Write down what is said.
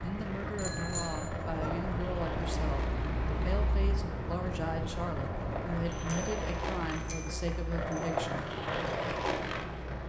In The Murder of Noir by a young girl like herself, the pale-faced, large-eyed Charlotte, who had committed a crime for the sake of her conviction.